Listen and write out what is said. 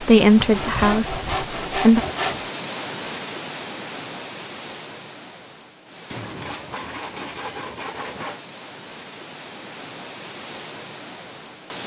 They entered the house, and